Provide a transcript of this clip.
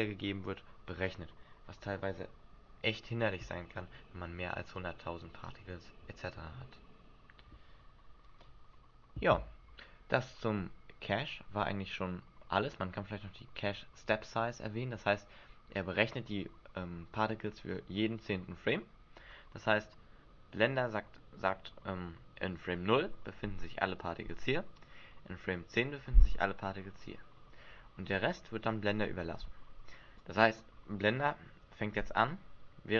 gegeben wird, berechnet, was teilweise echt hinderlich sein kann, wenn man mehr als 100.000 Particles etc. hat. Ja, das zum Cache war eigentlich schon alles. Man kann vielleicht noch die Cache Step Size erwähnen, das heißt, er berechnet die Particles für jeden 10. Frame. Das heißt, Blender sagt in Frame 0 befinden sich alle Particles hier, in Frame 10 befinden sich alle Particles hier. Und der Rest wird dann Blender überlassen. Das heißt, Blender fängt jetzt an,